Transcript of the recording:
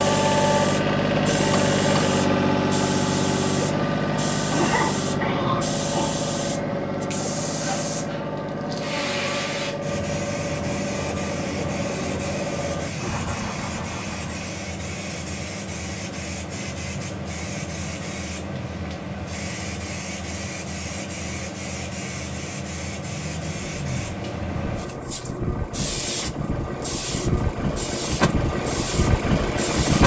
(no speech)